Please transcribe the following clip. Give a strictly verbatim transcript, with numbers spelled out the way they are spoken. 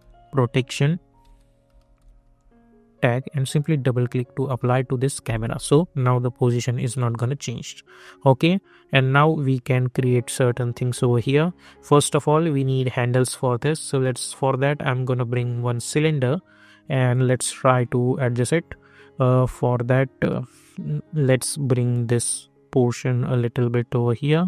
protection tag and simply double click to apply to this camera. So now the position is not gonna change. Okay, and now we can create certain things over here. First of all, we need handles for this. So let's for that I'm gonna bring one cylinder and let's try to adjust it. Uh, for that uh, let's bring this portion a little bit over here.